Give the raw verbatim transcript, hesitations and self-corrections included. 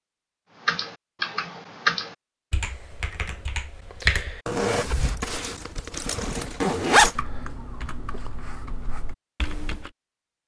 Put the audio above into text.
(no speech)